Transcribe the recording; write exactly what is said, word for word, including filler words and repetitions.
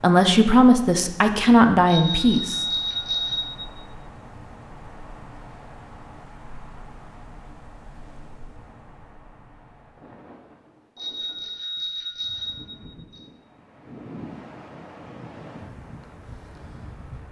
Unless you promise this, I cannot die in peace.